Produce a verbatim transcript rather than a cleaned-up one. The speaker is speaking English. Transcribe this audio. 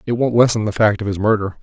It won't lessen the fact of his murder.